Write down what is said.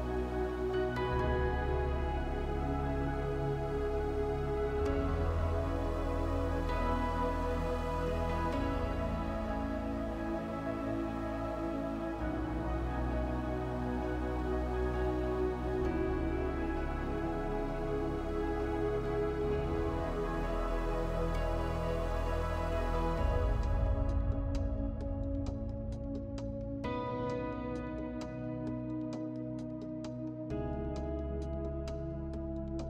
(no speech)